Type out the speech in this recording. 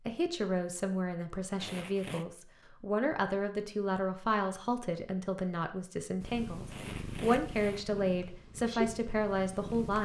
A hitch arose somewhere in the procession of vehicles. One or other of the two lateral files halted until the knot was disentangled. One carriage delayed sufficed to paralyze the whole line.